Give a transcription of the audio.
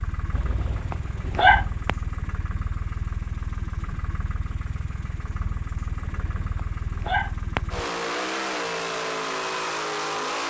(no speech)